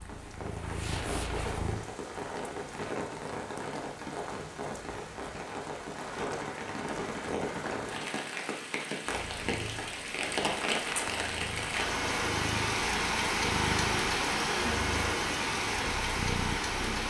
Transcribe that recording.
(no speech)